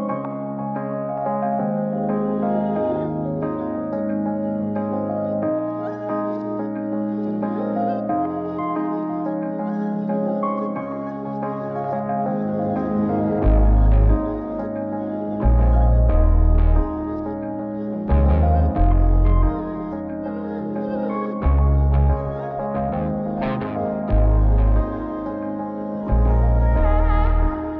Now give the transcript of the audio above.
(no speech)